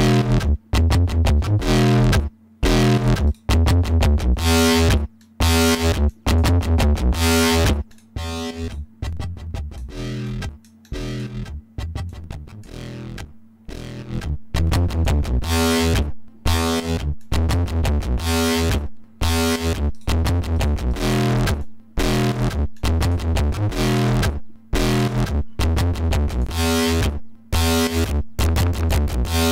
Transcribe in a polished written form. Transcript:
(no speech)